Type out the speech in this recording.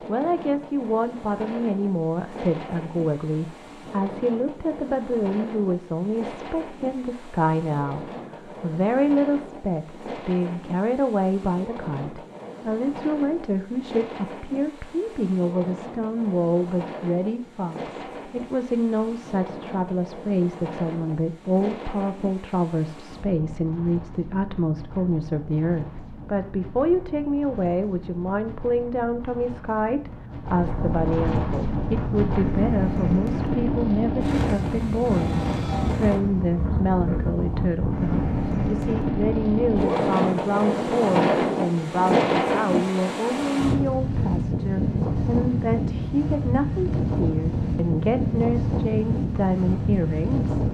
"Well, I guess you won't bother me any more," said Uncle Wiggily, as he looked at the baboon, who was only a speck in the sky now. A very little speck, being carried away by the kite. A little later who should appear peeping over the stone wall but Reddy Fox. It was in no such troublous ways that someone with all-powerful traversed space and reached the utmost corners of the earth. "But before you take me away, would you mind pulling down Tommy's kite?" asked the bunny uncle. "It would be better for most people never to have been born," groaned the melancholy turtle dove. You see, Reddy knew that Farmer Brown's horse and Bowser the Cow were over in the old pasture, and that he had nothing to fear, and get Nurse Jane's diamond earrings